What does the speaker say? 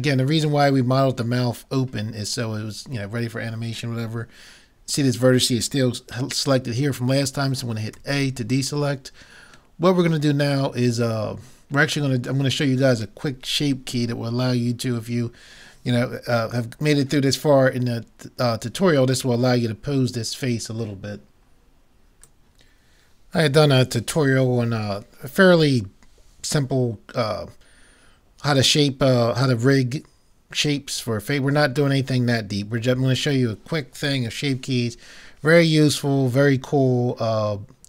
Again, the reason why we modeled the mouth open is so it was, ready for animation, whatever. See, this vertex is still selected here from last time, so I'm going to hit A to deselect. What we're going to do now is I'm going to show you guys a quick shape key that will allow you to, if you have made it through this far in the tutorial, this will allow you to pose this face a little bit. I had done a tutorial on a fairly simple how to rig shapes for a face. We're not doing anything that deep. I'm going to show you a quick thing of shape keys. Very useful, very cool